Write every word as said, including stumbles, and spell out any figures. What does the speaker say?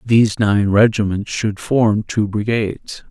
These nine regiments should form two brigades.